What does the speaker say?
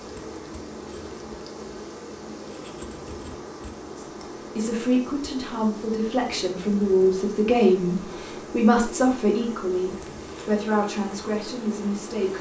is a frequent and harmful deflection from the rules of the game. We must suffer equally, whether our transgression is a mistake